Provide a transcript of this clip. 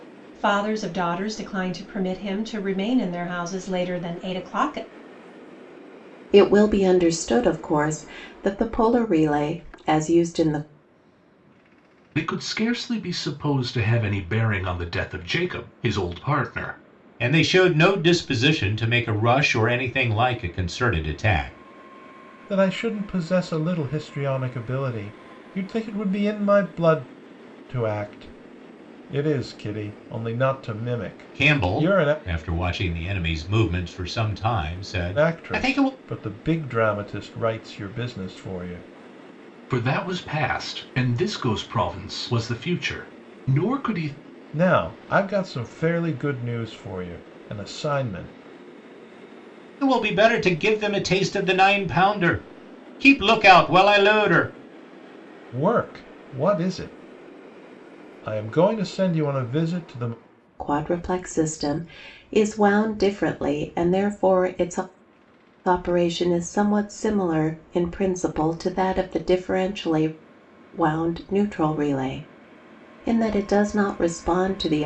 Fathers of daughters declined to permit him to remain in their houses later than 8 o'clock. It will be understood, of course, that the polar relay, as used in the It could scarcely be supposed to have any bearing on the death of Jacob, his old partner. And they showed no disposition to make a rush or anything like a concerted attack. That I shouldn't possess a little histrionic ability. You'd think it would be in my blood to act. It is, Kitty, only not to mimic. Campbell, after watching the enemy's movements for some time, said, Actress, I think it will... But the big dramatist writes your business for you. For that was past, and this ghost province was the future. Nor could he... Now, I've got some fairly good news for you. An assignment. It will be better to give them a taste of the 9-pounder. Keep lookout while I load her. Work? What is it? I am going to send you on a visit to the quadruplex system is wound differently, and therefore its operation is somewhat similar in principle to that of the differentially wound neutral relay, in that it does not respond to the